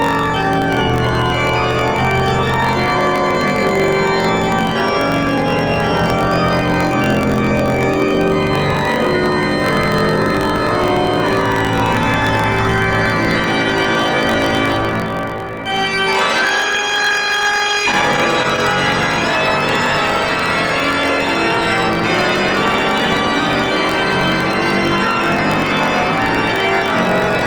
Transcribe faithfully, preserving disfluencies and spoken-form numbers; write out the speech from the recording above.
(no speech)